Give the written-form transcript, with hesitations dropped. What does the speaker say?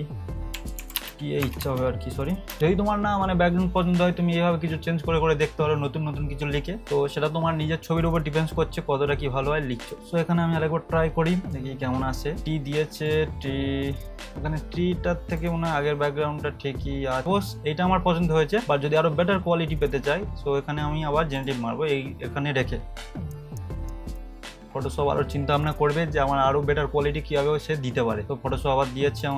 কি এই ইচ্ছা হবে আর কি, সরি। যদি তোমার না মানে ব্যাকগ্রাউন্ড পছন্দ হয় তুমি এইভাবে কিছু চেঞ্জ করে করে দেখতে পারো, নতুন নতুন কিছু লিখে। তো সেটা তোমার নিজের ছবির উপর ডিপেন্ডস করছে কতটা কি ভালো হয় লিখছো। সো এখানে আমি আরেকবার ট্রাই করি, দেখি কেমন আসে। টি দিয়েছে, টি এখানে ট্রিটার থেকে মনে হয় আগের ব্যাকগ্রাউন্ডটা ঠিকই আছে। এইটা আমার পছন্দ হয়েছে, বাট যদি আরো বেটার কোয়ালিটি পেতে চাই সো এখানে আমি আবার জেনারেটিভ মারবো এখানে রেখে। ফটোশপ আরো চিন্তা ভাবনা করবে যে আমার আরো বেটার কোয়ালিটি কিভাবে সে দিতে পারে। তো ফটোশপ আবার দিয়েছে